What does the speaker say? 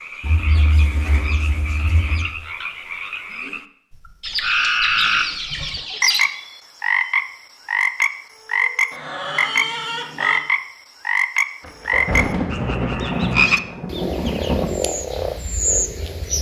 (no speech)